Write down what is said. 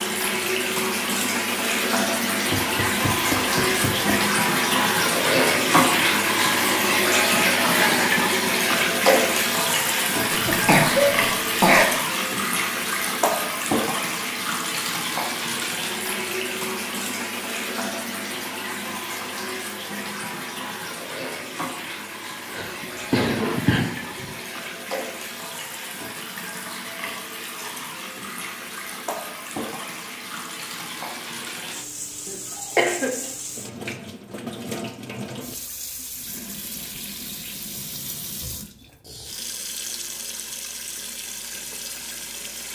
(no speech)